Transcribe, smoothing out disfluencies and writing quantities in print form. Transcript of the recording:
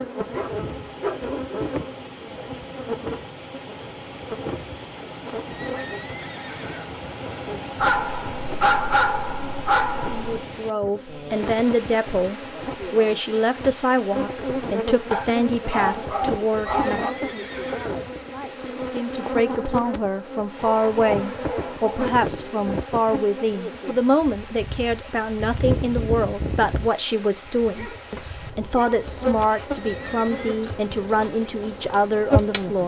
Grove, and then the depot, where she left the sidewalk and took the sandy path toward Mexico. Light seemed to break upon her from far away, or perhaps from far within. For the moment they cared about nothing in the world but what she was doing, and thought it smart to be clumsy and to run into each other on the floor.